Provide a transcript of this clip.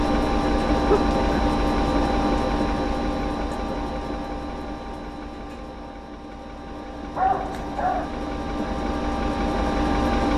(no speech)